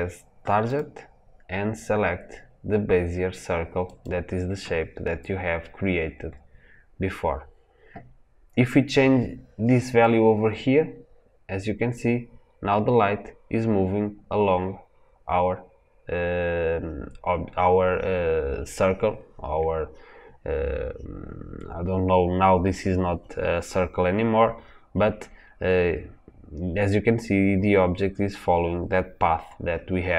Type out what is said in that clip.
target and select the Bezier circle, that is the shape that you have created before. If we change this value over here, as you can see, now the light is moving along our circle, I don't know, now this is not a circle anymore, but as you can see, the object is following that path that we have